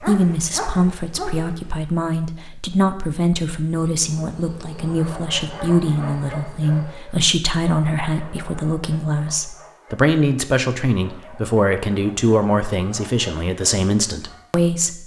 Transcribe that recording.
Even Mrs. Pomfret's preoccupied mind did not prevent her from noticing what looked like a new flush of beauty in the little thing as she tied on her hat before the looking-glass. The brain needs special training before it can do 2 or more things efficiently at the same instant. Ways.